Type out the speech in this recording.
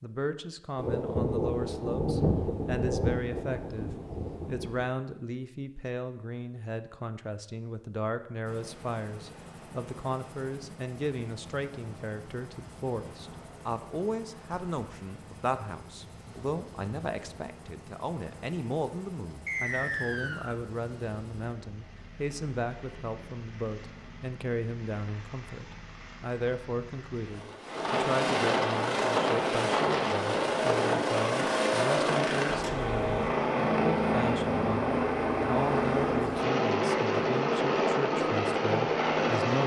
The birch is common on the lower slopes and is very effective. Its round, leafy, pale green head contrasting with the dark, narrow spires of the conifers and giving a striking character to the forest. I've always had a notion of that house, although I never expected to own it any more than the moon. I now told him I would run down the mountain, hasten back with help from the boat, and carry him down in comfort. I therefore concluded to try to get on ship by ship and then found matchmakers to me, an old-fashioned one, and all the improvements of the ancient church festival is no